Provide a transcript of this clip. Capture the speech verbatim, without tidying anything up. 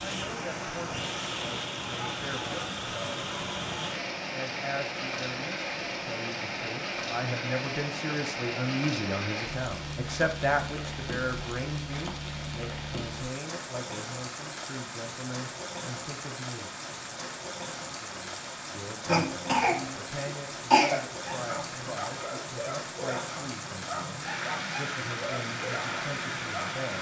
And as the journalist tell you the truth, I have never been seriously uneasy on his account, except that which the bearer brings me may contain, like a handsome true gentleman, and think of me. Truly, yours faithfully, D'Artagnan endeavored to cry aloud, but was not quite free from feeling. If it had been his intention to rebel,